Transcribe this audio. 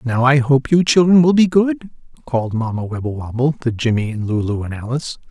"Now I hope you children will be good," called Mamma Wibblewobble to Jimmy and Lulu and Alice.